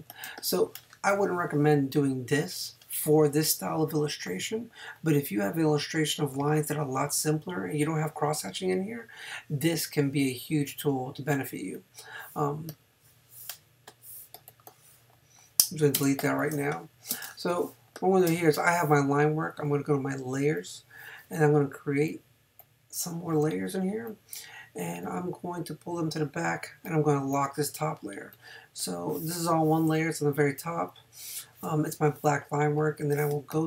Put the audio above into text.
So I wouldn't recommend doing this for this style of illustration, but if you have an illustration of lines that are a lot simpler and you don't have cross-hatching in here, this can be a huge tool to benefit you. I'm going to delete that right now. So what I'm going to do here is I have my line work. I'm going to go to my layers, and I'm going to create some more layers in here, and I'm going to pull them to the back, and I'm going to lock this top layer. So this is all one layer. It's on the very top. It's my black line work, and then I will go